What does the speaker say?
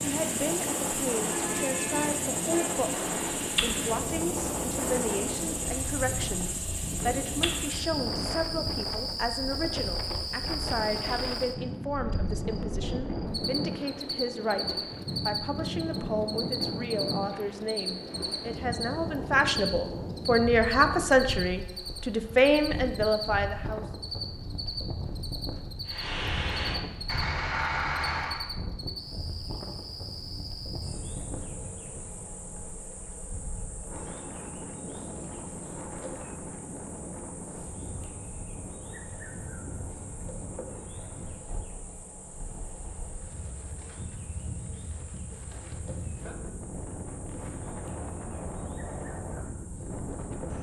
He had been at the page to transcribe the whole book, in blottings, interlineations, and corrections, that it might be shown to several people as an original. Akenside, having been informed of this imposition, vindicated his right by publishing the poem with its real author's name. It has now been fashionable, for near half a century, to defame and vilify the house.